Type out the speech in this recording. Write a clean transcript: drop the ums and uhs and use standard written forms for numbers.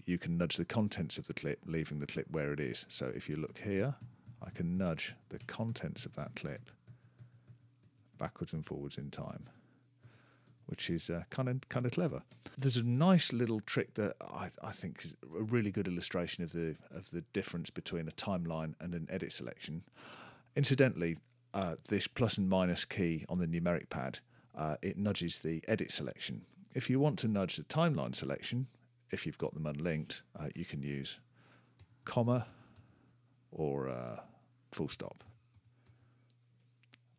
you can nudge the contents of the clip, leaving the clip where it is. So if you look here, I can nudge the contents of that clip backwards and forwards in time, which is kind of clever. There's a nice little trick that I think is a really good illustration of the difference between a timeline and an edit selection. Incidentally, this plus and minus key on the numeric pad, it nudges the edit selection. If you want to nudge the timeline selection, if you've got them unlinked, you can use comma or full stop.